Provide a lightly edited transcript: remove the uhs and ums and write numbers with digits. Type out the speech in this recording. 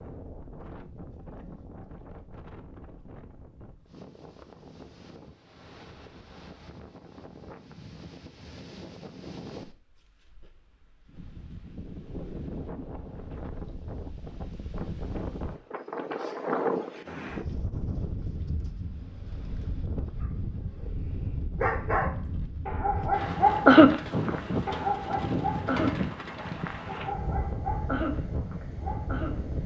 (no speech)